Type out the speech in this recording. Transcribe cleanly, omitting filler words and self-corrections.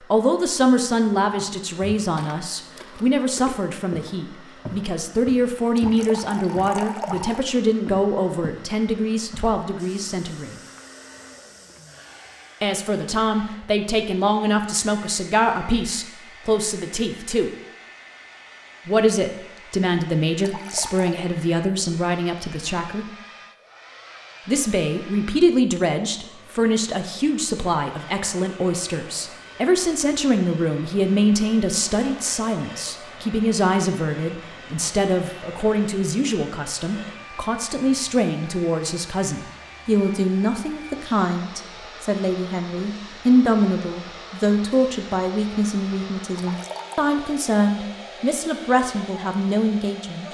Although the summer sun lavished its rays on us, we never suffered from the heat, because 30 or 40 meters underwater, the temperature didn't go over 10 degrees, 12 degrees centigrade. As for the time, they'd taken long enough to smoke a cigar apiece, close to the teeth, too. "What is it?" demanded the Major, spurring ahead of the others and riding up to the tracker. This bay, repeatedly dredged, furnished a huge supply of excellent oysters. Ever since entering the room, he had maintained a studied silence, keeping his eyes averted, instead of, according to his usual custom, constantly straying towards his cousin. "You will do nothing of the kind," said Lady Henry, indomitable, though tortured by weakness and rheumatism. "I'm concerned, Miss Le Breton will have no engagement."